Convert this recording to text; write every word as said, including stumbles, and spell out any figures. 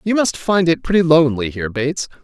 You must find it pretty lonely here, Bates.